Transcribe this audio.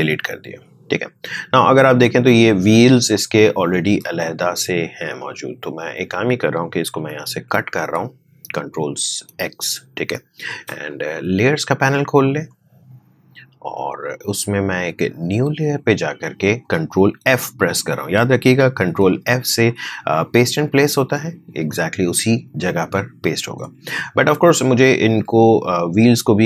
Delete कर दिया, ठीक है ना। अगर आप देखें तो ये व्हील्स इसके ऑलरेडी अलहदा से हैं मौजूद, तो मैं एक काम ही कर रहा हूँ कि इसको मैं यहाँ से कट कर रहा हूँ, Ctrl+X, ठीक है। एंड लेयर्स का पैनल खोल लें और उसमें मैं एक न्यू लेयर पे जाकर के Ctrl+F प्रेस कर रहा हूँ। याद रखिएगा Ctrl+F से पेस्ट एंड प्लेस होता है, एग्जैक्टली उसी जगह पर पेस्ट होगा। बट ऑफ कोर्स मुझे इनको व्हील्स को भी